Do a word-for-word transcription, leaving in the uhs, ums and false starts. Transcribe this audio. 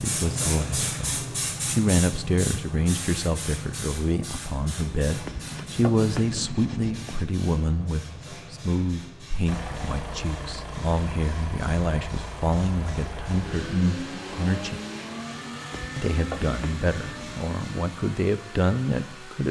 It was Veronica. She ran upstairs, arranged herself decoratively upon her bed. She was a sweetly pretty woman with smooth, pink, white cheeks, long hair, the eyelashes falling like a tiny curtain on her cheek. They had gotten better, or what could they have done that